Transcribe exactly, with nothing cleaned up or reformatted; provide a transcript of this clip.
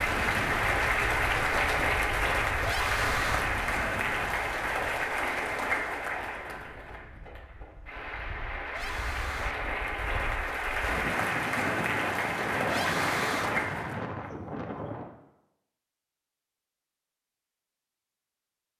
(no speech)